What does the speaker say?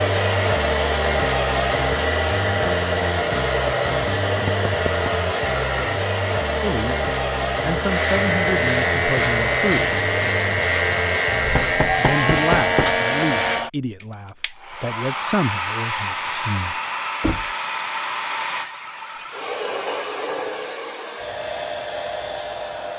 And some 700 men composing the crew. Then he laughed, at least idiot laugh, that yet somehow was half a sneer.